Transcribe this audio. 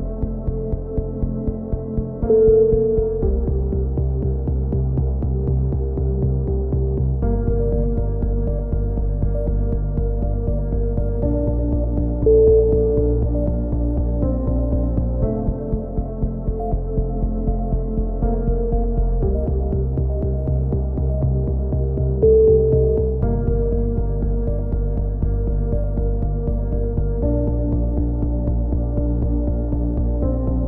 (no speech)